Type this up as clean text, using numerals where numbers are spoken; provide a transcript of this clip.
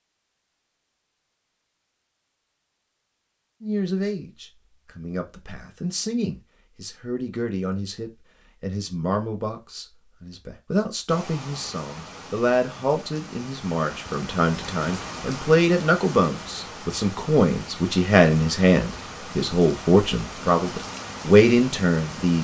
Years of age, coming up the path and singing, his hurdy-gurdy on his hip and his marmal-box on his back. Without stopping his song, the lad halted in his march from time to time and played at knuckle-bones with some coins which he had in his hand, his whole fortune probably. Weighed in turn, these